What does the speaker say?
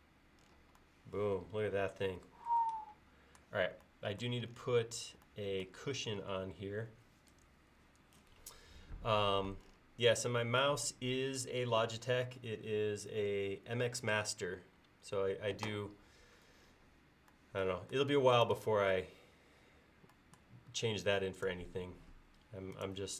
Boom, look at that thing. All right, I do need to put a cushion on here. Yeah, so my mouse is a Logitech. It is a MX Master. So I don't know, it'll be a while before I change that in for anything. I'm just